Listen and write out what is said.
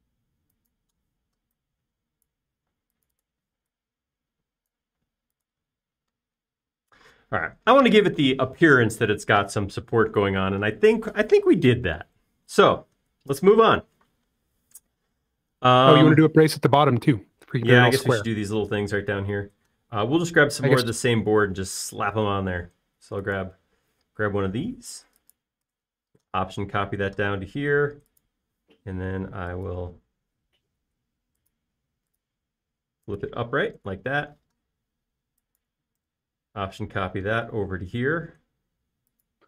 All right, I want to give it the appearance that it's got some support going on, and I think we did that. So let's move on. Oh, you want to do a brace at the bottom too? Yeah, I guess we should do these little things right down here. We'll just grab some more of the same board and just slap them on there. So I'll grab one of these. Option copy that down to here, and then I will flip it upright like that. Option copy that over to here.